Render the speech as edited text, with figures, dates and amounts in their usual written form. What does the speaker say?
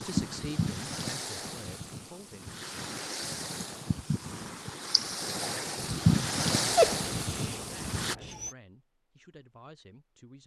To succeed them, holding. As a friend, he should advise him to resign.